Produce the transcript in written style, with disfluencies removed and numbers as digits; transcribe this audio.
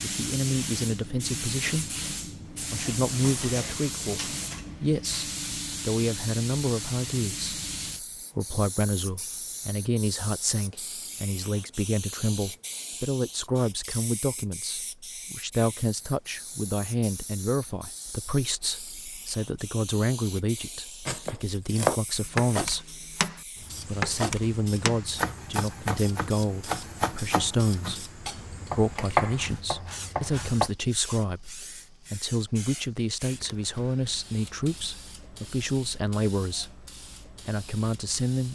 If the enemy is in a defensive position, I should not move without Tweak War. Yes, though we have had a number of hard years, replied Branazor, and again his heart sank, and his legs began to tremble. Better let scribes come with documents, which thou canst touch with thy hand and verify. The priests say that the gods are angry with Egypt, because of the influx of foreigners. But I see that even the gods do not condemn gold, precious stones, brought by Phoenicians. Hitho comes the chief scribe, and tells me which of the estates of His Holiness need troops, officials and labourers, and I command to send them